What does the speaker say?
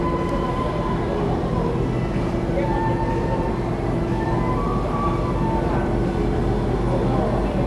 (no speech)